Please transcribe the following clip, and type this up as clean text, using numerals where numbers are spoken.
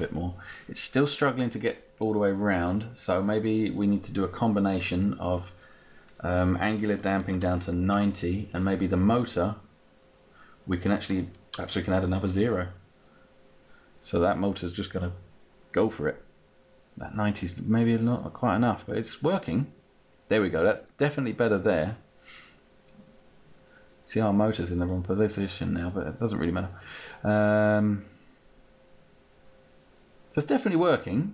bit more. It's still struggling to get all the way round, so maybe we need to do a combination of angular damping down to 90, and maybe the motor we can actually, perhaps we can add another 0. So that motor's just going to go for it. That 90's maybe not quite enough, but it's working. There we go, that's definitely better there. See, our motor's in the wrong position now, but it doesn't really matter. So it's definitely working.